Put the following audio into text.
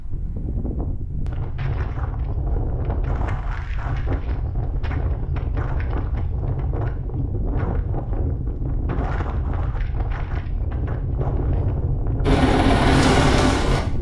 (no speech)